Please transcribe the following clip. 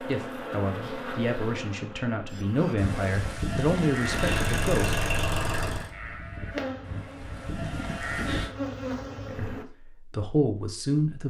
If, however, the apparition should turn out to be no vampire, but only a respectable ghost, the hole was soon at the